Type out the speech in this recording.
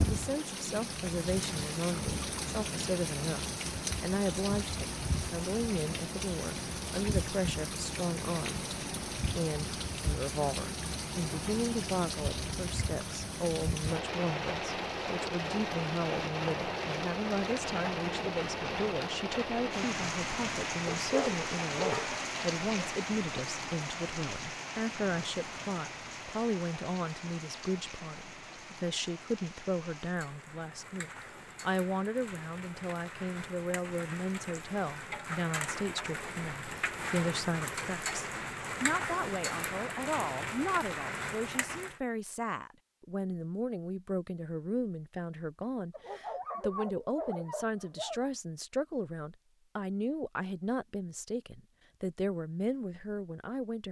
The sense of self-preservation was on me, self-assertive enough, and I obliged him, trembling in at the door, under the pressure of his strong arm, and the revolver, and beginning to boggle at the first steps, old and much worn ones, which were deeply hollowed in the middle, and having by this time reached the basement door, she took out a key from her pocket, and inserting it in her lock, at once admitted us into the dwelling. After I shipped plot, Polly went on to meet his bridge party, because she couldn't throw her down the last minute. I wandered around until I came to the Railroad Men's Hotel, down on State Street from the other side of the tracks. Not that way, Uncle, at all. Not at all, though she seemed very sad. When in the morning we broke into her room and found her gone, the window open in signs of distress and struggle around, I knew I had not been mistaken, that there were men with her when I went to